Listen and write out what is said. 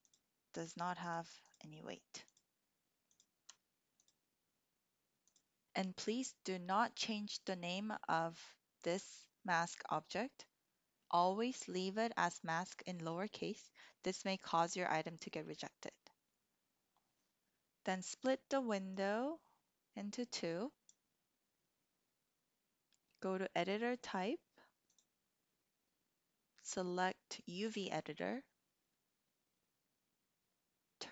does not have any weight. And please do not change the name of this mask object. Always leave it as mask in lowercase. This may cause your item to get rejected. Then split the window into two. Go to Editor Type. Select UV Editor.